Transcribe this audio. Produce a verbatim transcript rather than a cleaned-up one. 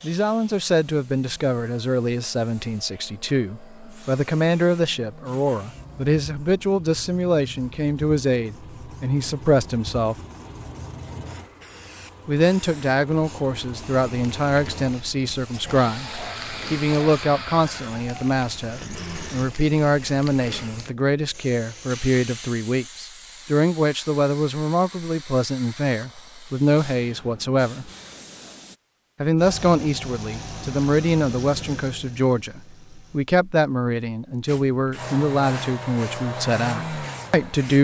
These islands are said to have been discovered as early as seventeen sixty-two by the commander of the ship Aurora, but his habitual dissimulation came to his aid, and he suppressed himself. We then took diagonal courses throughout the entire extent of sea circumscribed, keeping a lookout constantly at the masthead, and repeating our examination with the greatest care for a period of three weeks, during which the weather was remarkably pleasant and fair, with no haze whatsoever. Having thus gone eastwardly to the meridian of the western coast of Georgia, we kept that meridian until we were in the latitude from which we set out. Right to do